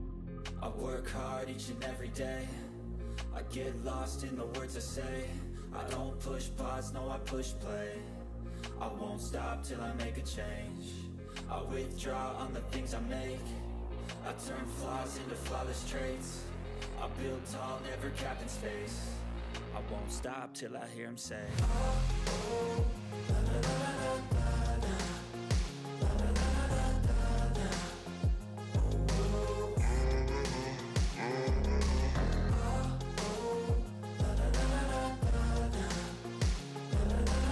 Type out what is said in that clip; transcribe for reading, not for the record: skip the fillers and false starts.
I work hard each and every day. I get lost in the words I say. I don't push pause, no I push play. I won't stop till I make a change. I withdraw on the things I make. I turn flaws into flawless traits. I build tall, never capped in space. I won't stop till I hear him say, oh, oh, la la la la la la, la la la la la la, oh, oh, oh, oh, la la la la la la, la la la